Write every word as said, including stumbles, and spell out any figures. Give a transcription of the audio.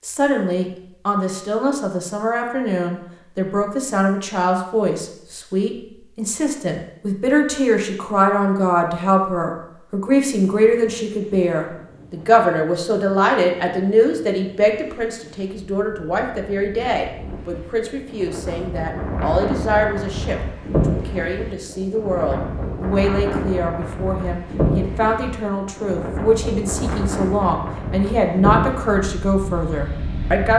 Suddenly, on the stillness of the summer afternoon, there broke the sound of a child's voice, sweet, insistent. With bitter tears she cried on God to help her. Her grief seemed greater than she could bear. The governor was so delighted at the news that he begged the prince to take his daughter to wife that very day. But the prince refused, saying that all he desired was a ship which would carry him to see the world. The way lay clear before him. He had found the eternal truth, for which he had been seeking so long, and he had not the courage to go further. I got